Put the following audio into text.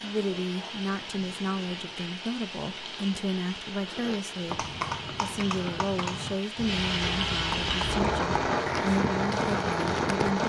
avidity not to miss knowledge of things notable, and to enact vicariously a singular role shows the man and God of distinction, and the world of the world